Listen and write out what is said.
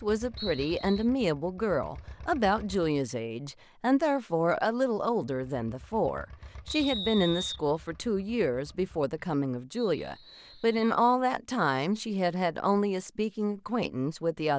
was a pretty and amiable girl, about Julia's age, and therefore a little older than the 4. She had been in the school for 2 years before the coming of Julia, but in all that time she had had only a speaking acquaintance with the